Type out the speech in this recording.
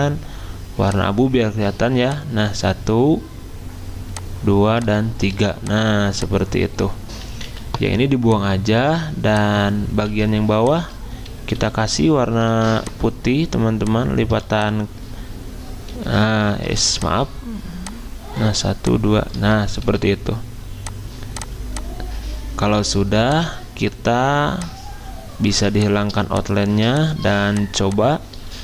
warna abu biar kelihatan ya. Nah 1, 2, dan 3. Nah seperti itu. Yang ini dibuang aja, dan bagian yang bawah kita kasih warna putih teman-teman, lipatan. Maaf. Nah 1, 2. Nah seperti itu. Kalau sudah, kita bisa dihilangkan outline-nya dan coba